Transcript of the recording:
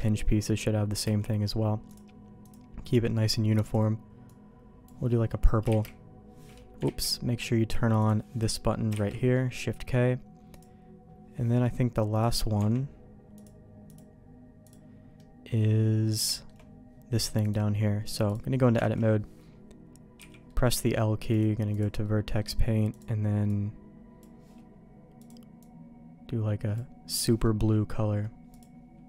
hinge pieces should have the same thing as well. Keep it nice and uniform. We'll do like a purple. Oops, make sure you turn on this button right here, Shift K. And then I think the last one is this thing down here. So I'm going to go into edit mode, press the L key, going to go to vertex paint, and then do like a super blue color.